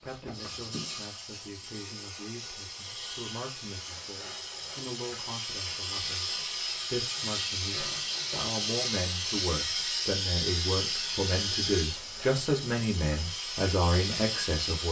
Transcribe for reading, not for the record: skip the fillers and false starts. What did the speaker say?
Captain Mitchell had snatched at the occasion of leave-taking to remark to Mrs. Bull, in a low confidential mutter, "This, Martini, there are more men to work than there is work for men to do, just as many men as are in excess of work.